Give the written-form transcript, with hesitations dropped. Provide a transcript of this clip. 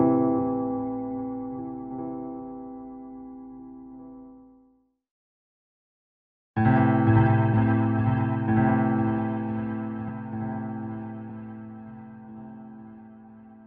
(no speech)